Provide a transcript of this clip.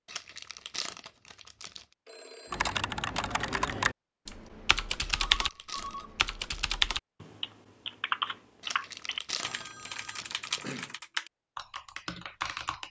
(no speech)